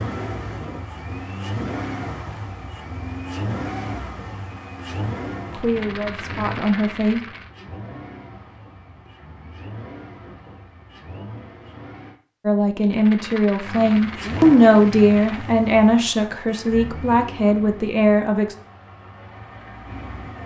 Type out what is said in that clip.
Clear red spot on her face. Like an immaterial flame. Oh no, dear, and Anna shook her sleek black head with the air of